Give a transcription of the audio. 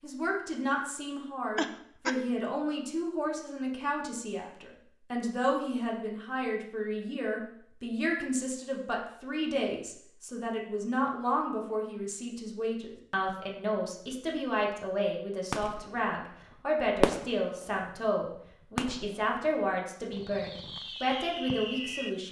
His work did not seem hard, for he had only 2 horses and a cow to see after, and though he had been hired for a year, the year consisted of but 3 days, so that it was not long before he received his wages. Mouth and nose is to be wiped away with a soft rag, or better still, some tow, which is afterwards to be burned, wetted with a weak solution